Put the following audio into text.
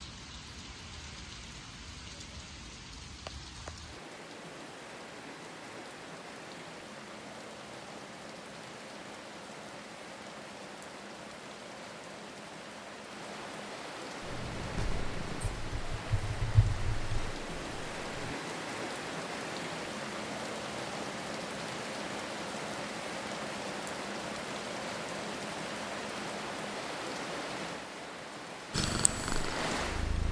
(no speech)